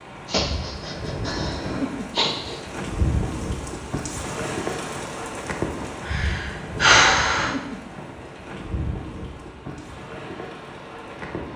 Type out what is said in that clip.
(no speech)